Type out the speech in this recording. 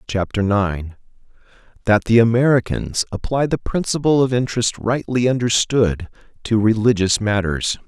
Chapter 9. That the Americans apply the principle of interest rightly understood to religious matters.